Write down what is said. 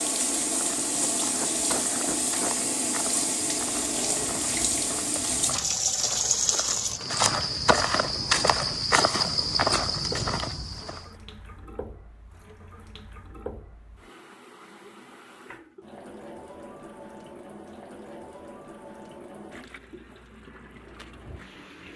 (no speech)